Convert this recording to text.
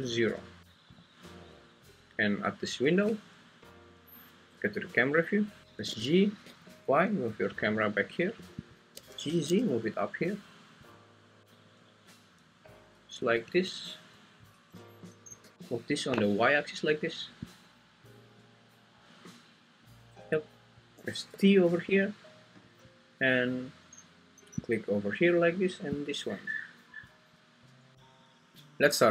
0. And at this window, go to the camera view, press G, Y, move your camera back here, GZ, move it up here, just like this, move this on the Y axis like this, yep, press T over here, and click over here like this, and this one. Let's start.